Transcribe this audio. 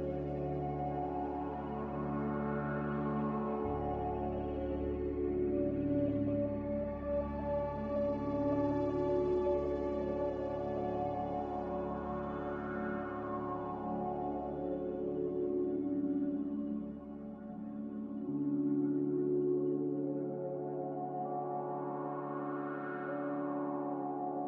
(no speech)